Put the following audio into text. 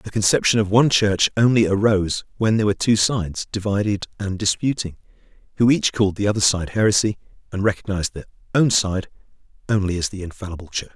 The conception of one church only arose when there were two sides divided and disputing, who each called the other side heresy and recognized their own side only as the infallible church.